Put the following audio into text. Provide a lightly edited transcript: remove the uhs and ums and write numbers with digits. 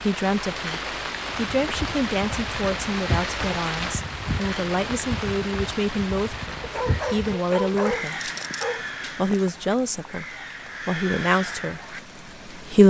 He dreamt of her. He dreamt she came dancing towards him with outspread arms, and with a lightness and gaiety which made him loathe her, even while it allured him. While he was jealous of her, while he renounced her, he